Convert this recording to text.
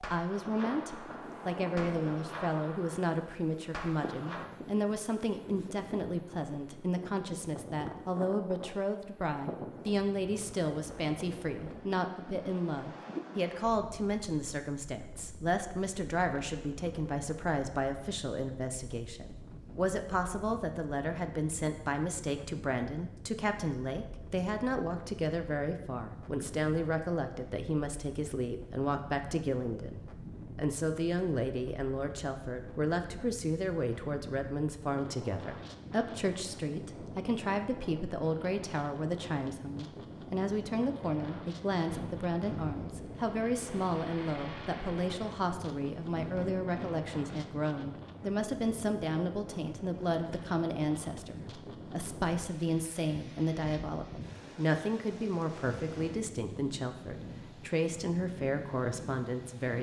I was romantic, like every other English fellow who was not a premature curmudgeon, and there was something indefinitely pleasant in the consciousness that, although a betrothed bride, the young lady still was fancy-free, not a bit in love. He had called to mention the circumstance, lest Mr. Driver should be taken by surprise by official investigation. Was it possible that the letter had been sent by mistake to Brandon, to Captain Lake? They had not walked together very far when Stanley recollected that he must take his leave and walk back to Gillingden. And so the young lady and Lord Chelford were left to pursue their way towards Redmond's farm together. Up Church Street, I contrived to peep at the old grey tower where the chimes hung, and as we turned the corner, a glance at the Brandon Arms, how very small and low that palatial hostelry of my earlier recollections had grown. There must have been some damnable taint in the blood of the common ancestor, a spice of the insane and the diabolical. Nothing could be more perfectly distinct than Chelford, traced in her fair correspondent's very